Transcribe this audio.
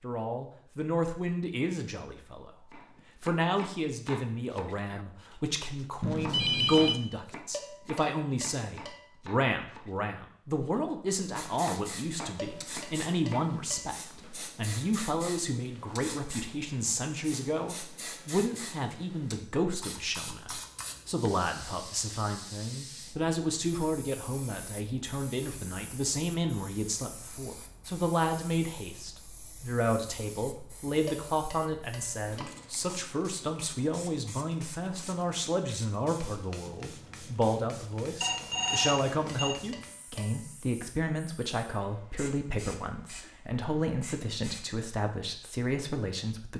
After all, the North Wind is a jolly fellow. For now he has given me a ram which can coin golden ducats if I only say, "Ram, ram." The world isn't at all what it used to be, in any one respect, and you fellows who made great reputations centuries ago wouldn't have even the ghost of a show now. So the lad thought this a fine thing, but as it was too far to get home that day, he turned in for the night to the same inn where he had slept before. So the lad made haste, drew out a table, laid the cloth on it, and said, "Such fir stumps we always bind fast on our sledges in our part of the world," bawled out the voice. "Shall I come and help you?" Came the experiments which I call purely paper ones, and wholly insufficient to establish serious relations with the